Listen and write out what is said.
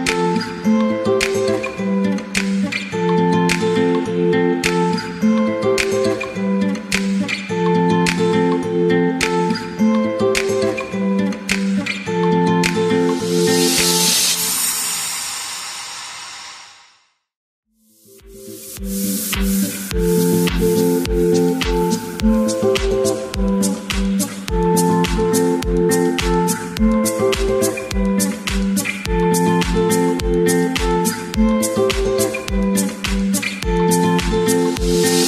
(no speech)